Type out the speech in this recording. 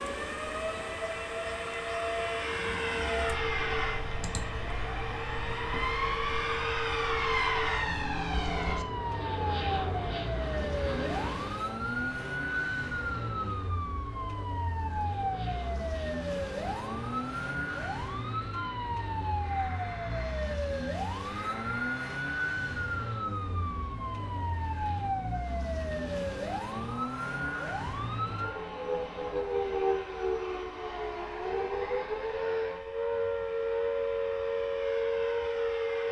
(no speech)